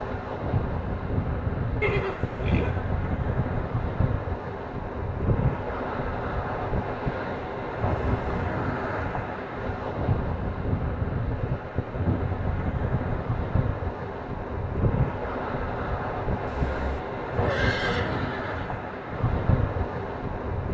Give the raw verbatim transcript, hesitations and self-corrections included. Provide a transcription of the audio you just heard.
(no speech)